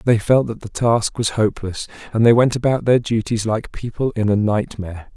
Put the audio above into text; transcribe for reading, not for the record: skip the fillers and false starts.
They felt that the task was hopeless, and they went about their duties like people in a nightmare.